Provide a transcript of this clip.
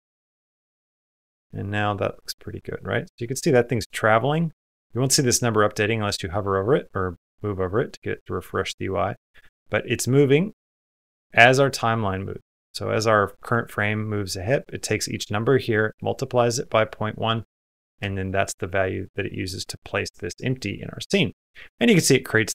And now that looks pretty good, right? So you can see that thing's traveling. You won't see this number updating unless you hover over it or move over it to get it to refresh the UI. But it's moving as our timeline moves. So as our current frame moves ahead, it takes each number here, multiplies it by 0.1, and then that's the value that it uses to place this empty in our scene. And you can see it creates